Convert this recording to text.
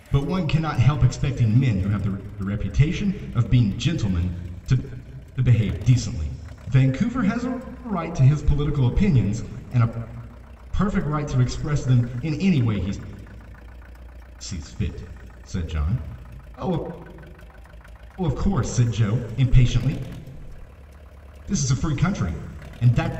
But one cannot help expecting men who have the reputation of being gentlemen to behave decently. Vancouver has a right to his political opinions and a perfect right to express them in any way he sees fit, said John. Oh, of course, said Joe, impatiently. This is a free country, and that